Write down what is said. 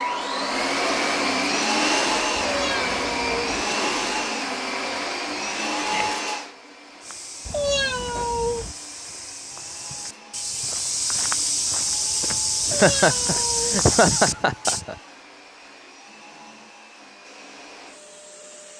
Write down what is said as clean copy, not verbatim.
(no speech)